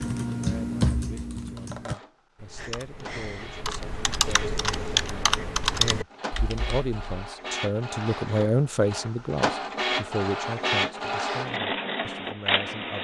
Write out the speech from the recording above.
Instead, the with an odd impulse, turned to look at my own face in the glass, before which I chanced to discover most of the males and others.